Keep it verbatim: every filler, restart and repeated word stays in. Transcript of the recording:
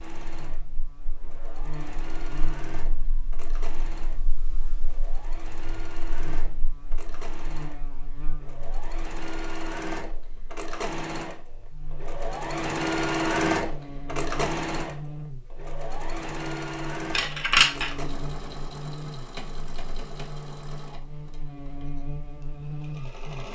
(no speech)